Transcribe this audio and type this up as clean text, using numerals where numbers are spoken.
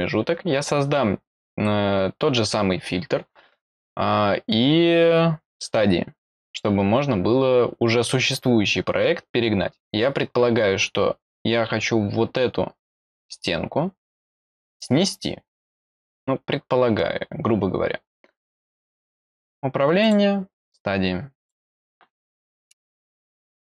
промежуток, я создам тот же самый фильтр и стадии, чтобы можно было уже существующий проект перегнать. Я предполагаю, что я хочу вот эту стенку снести. Ну, предполагаю, грубо говоря. Управление, стадии.